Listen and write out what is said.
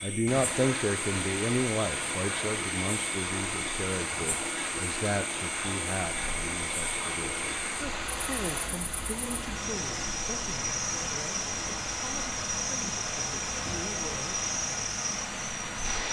I do not think there can be any life quite such a monster evil character as that which we had on this expedition. From door to door, looking at the place,